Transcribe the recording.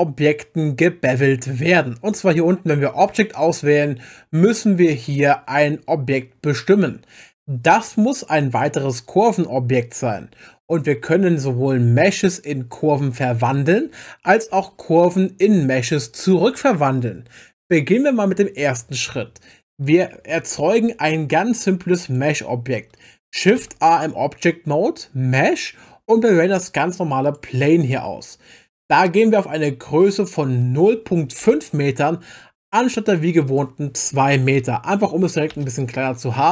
Objekten gebevelt werden. Und zwar hier unten, wenn wir Object auswählen, müssen wir hier ein Objekt bestimmen. Das muss ein weiteres Kurvenobjekt sein. Und wir können sowohl Meshes in Kurven verwandeln, als auch Kurven in Meshes zurückverwandeln. Beginnen wir mal mit dem ersten Schritt. Wir erzeugen ein ganz simples Mesh-Objekt. Shift-A im Object-Mode, Mesh, und wir wählen das ganz normale Plane hier aus. Da gehen wir auf eine Größe von 0,5 Metern, anstatt der wie gewohnten 2 Meter. Einfach um es direkt ein bisschen kleiner zu haben.